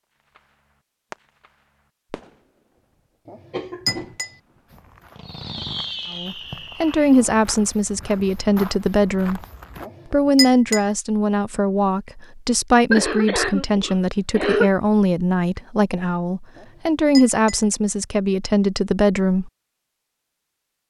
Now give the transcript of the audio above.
And during his absence, Mrs. Kebby attended to the bedroom. Berwin then dressed and went out for a walk, despite Miss Greaves' contention that he took the air only at night, like an owl. And during his absence, Mrs. Kebby attended to the bedroom.